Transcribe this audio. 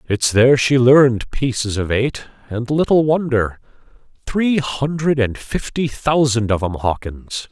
It's there she learned pieces of 8, and little wonder. 350,000 of 'em, Hawkins.